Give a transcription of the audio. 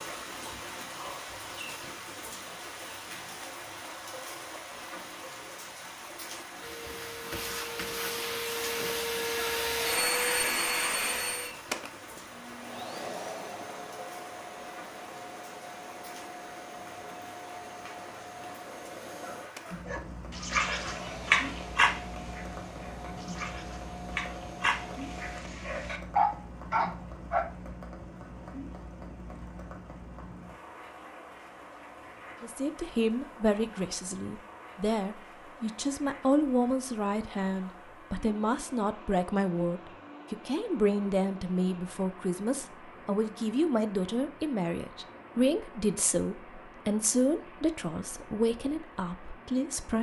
Received him very graciously. There, you choose my old woman's right hand, but I must not break my word. You can't bring them to me before Christmas. I will give you my daughter in marriage. Ring did so, and soon the trolls wakened up. Please pray.